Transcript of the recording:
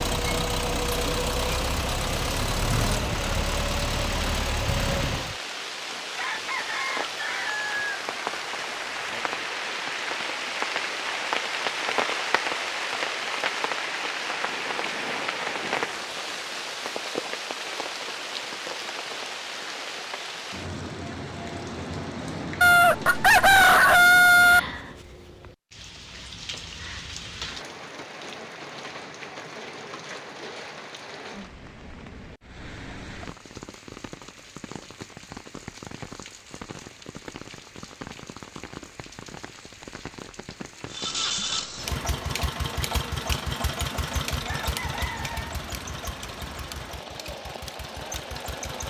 (no speech)